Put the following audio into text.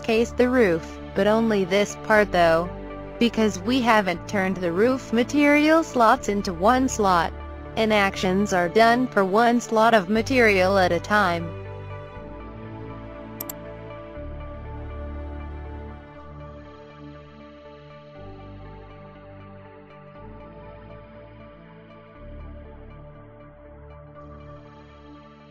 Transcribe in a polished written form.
case the roof, but only this part though, because we haven't turned the roof material slots into one slot, and actions are done for one slot of material at a time.